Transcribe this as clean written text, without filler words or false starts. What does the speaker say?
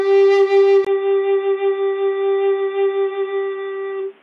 (no speech)